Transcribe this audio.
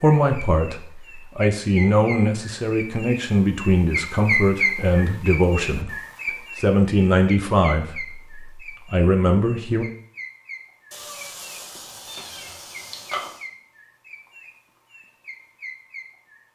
For my part, I see no necessary connection between discomfort and devotion. 1795. I remember hearing